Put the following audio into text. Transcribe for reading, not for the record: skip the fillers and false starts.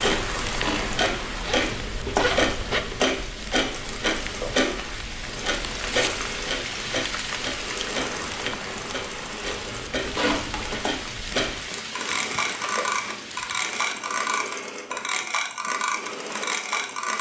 (no speech)